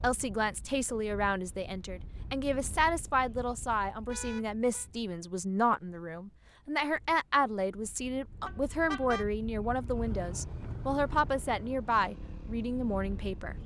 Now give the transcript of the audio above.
Elsie glanced hastily around as they entered, and gave a satisfied little sigh on perceiving that Miss Stevens was not in the room, and that her Aunt Adelaide was seated with her embroidery near one of the windows, while her papa sat nearby, reading the morning paper.